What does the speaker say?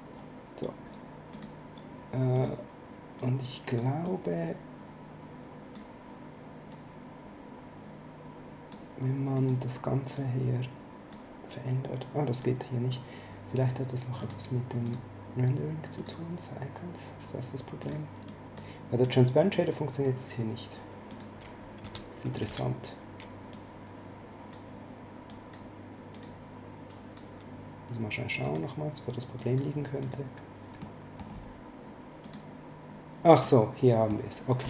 So. Und ich glaube, wenn man das Ganze hier verändert, das geht hier nicht, vielleicht hat das noch etwas mit dem Rendering zu tun, Cycles, ist das das Problem? Bei der Transparent Shader funktioniert das hier nicht. Das ist interessant. Also mal schauen nochmals, wo das Problem liegen könnte. Ach so, hier haben wir es. Okay.